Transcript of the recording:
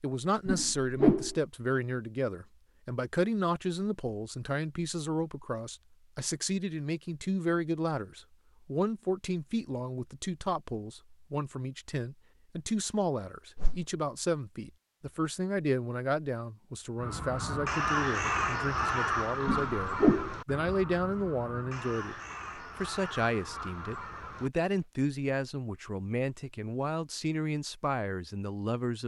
It was not necessary to make the steps very near together, and by cutting notches in the poles and tying pieces of rope across, I succeeded in making 2 very good ladders, one 14 feet long with the 2 top poles, one from each tent, and 2 small ladders, each about 7 feet. The first thing I did when I got down was to run as fast as I could to the river and drink as much water as I dared. Then I lay down in the water and enjoyed it. For such I esteemed it, with that enthusiasm which romantic and wild scenery inspires in the lovers